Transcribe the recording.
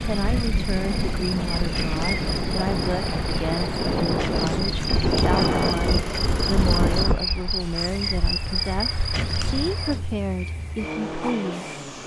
Can I return to Greenwater Drive? Can I look at the ends of the cottage, the outline, memorial of little Mary that I possess? Be prepared, if you please.